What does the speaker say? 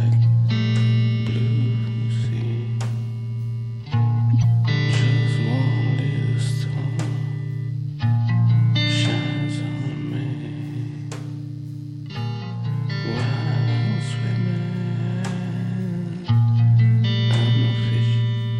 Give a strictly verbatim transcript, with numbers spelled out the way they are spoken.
(no speech)